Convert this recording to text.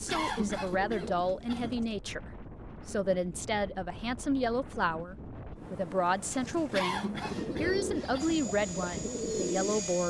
Snow is of a rather dull and heavy nature, so that instead of a handsome yellow flower with a broad central ring, here is an ugly red one with a yellow border.